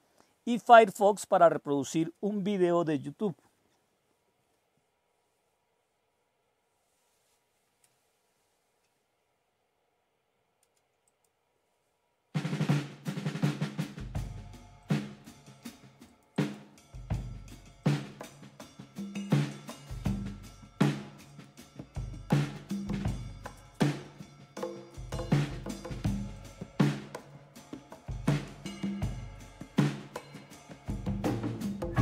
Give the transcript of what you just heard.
y Firefox para reproducir un video de YouTube.